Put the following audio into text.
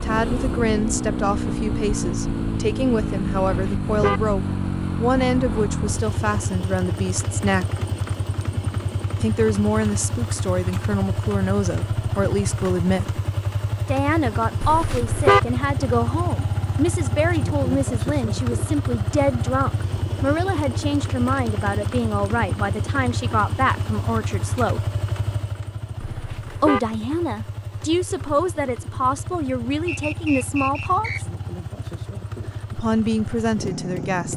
Tad with a grin stepped off a few paces, taking with him, however, the coil of rope, one end of which was still fastened around the beast's neck. I think there is more in this spook story than Colonel McClure knows of, or at least will admit. Diana got awfully sick and had to go home. Mrs. Barry told Mrs. Lynn she was simply dead drunk. Marilla had changed her mind about it being all right by the time she got back from Orchard Slope. Oh, Diana, do you suppose that it's possible you're really taking the smallpox? Upon being presented to their guests,